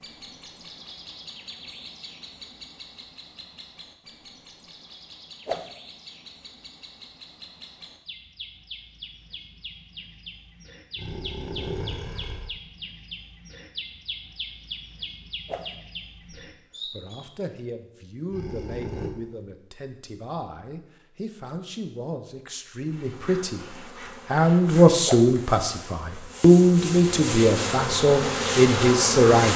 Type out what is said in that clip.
But after he had viewed the lady with an attentive eye, he found she was extremely pretty, and was soon pacified. He owned me to be a vassal in his seraglio.